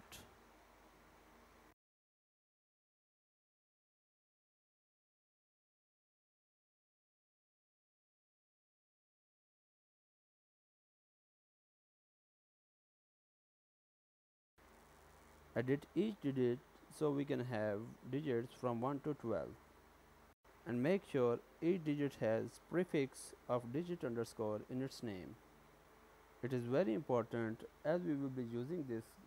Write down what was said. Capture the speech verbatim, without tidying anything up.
Edit each digit so we can have digits from one to twelve. And make sure each digit has prefix of digit underscore in its name. It is very important as we will be using this